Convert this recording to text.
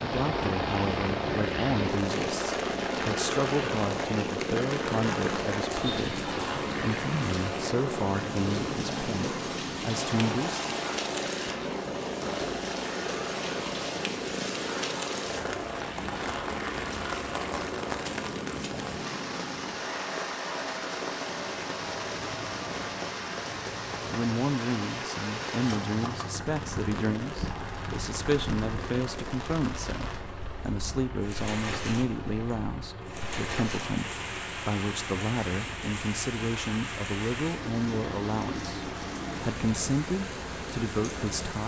Doctor, however, read all enthusiasts, but struggled hard to make a thorough convert of his pupils, and finally so far gained his point as to induce when one dreams, and in the dream suspects that he dreams, the suspicion never fails to confirm itself, and the sleeper is almost immediately aroused to a Templeton, by which the latter, in consideration of a liberal annual allowance, had consented to devote his time